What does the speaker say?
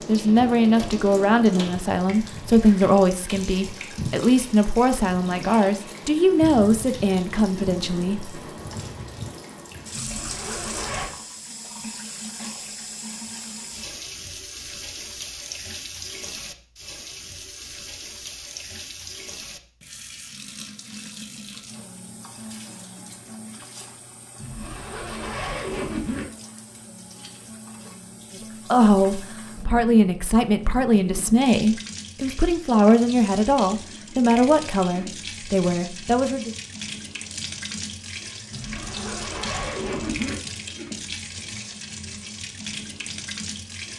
There's never enough to go around in an asylum, so things are always skimpy. At least in a poor asylum like ours. Do you know, said Anne confidentially. Oh, partly in excitement, partly in dismay. It was putting flowers on your head at all, no matter what color they were. That was ridiculous.